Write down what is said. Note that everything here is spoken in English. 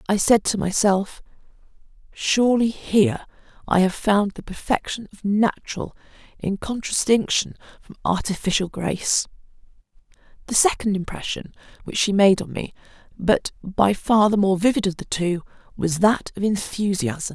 I said to myself, surely here I have found the perfection of natural, in contradistinction from artificial grace. The second impression which she made on me, but by far the more vivid of the two, was that of enthusiasm.